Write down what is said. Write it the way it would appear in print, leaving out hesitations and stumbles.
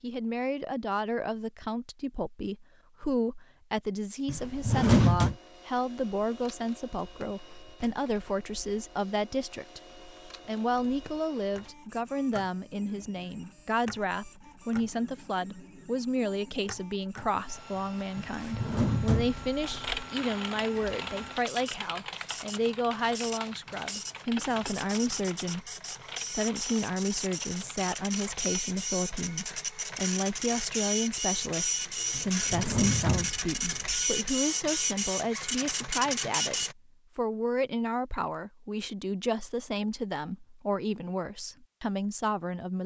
He had married a daughter of the Count di Poppi, who, at the decease of his son-in-law, held the Borgo San Sepolcro and other fortresses of that district, and while Niccolò lived, governed them in his name. God's wrath, when he sent the flood, was merely a case of being cross along mankind. When they finish eating my word, they fight like hell, and they go hide along scrub. Himself an army surgeon, 17 army surgeons sat on his case in the Philippines, and like the Australian specialists, confessed themselves beaten. But who is so simple as to be surprised at it? For were it in our power, we should do just the same to them, or even worse. Becoming sovereign of